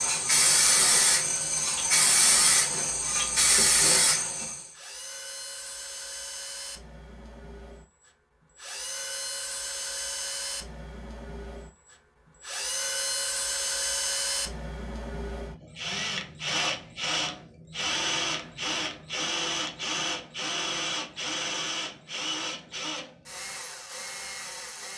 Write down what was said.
(no speech)